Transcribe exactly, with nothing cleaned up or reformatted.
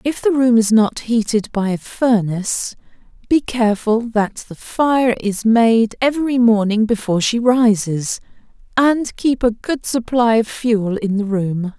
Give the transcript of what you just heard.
If the room is not heated by a furnace, be careful that the fire is made every morning before she rises, and keep a good supply of fuel in the room.